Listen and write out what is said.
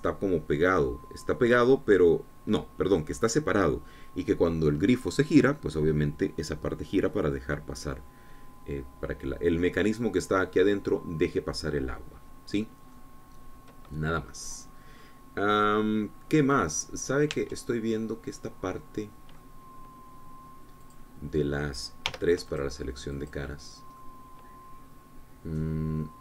está como pegado. Está pegado, pero no, perdón, que está separado. Y que cuando el grifo se gira, pues obviamente esa parte gira para dejar pasar. Para que el mecanismo que está aquí adentro deje pasar el agua, ¿sí? Nada más. ¿Qué más? Sabe que estoy viendo que esta parte de las 3 para la selección de caras